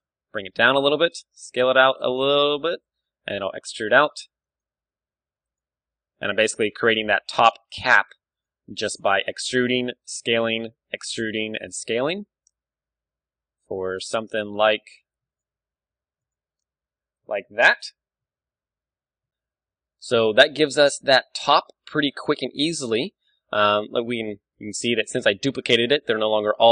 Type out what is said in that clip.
bring it down a little bit, scale it out a little bit, and it'll extrude out. And I'm basically creating that top cap just by extruding, and scaling for something like that. So that gives us that top pretty quick and easily. You can see that since I duplicated it, they're no longer all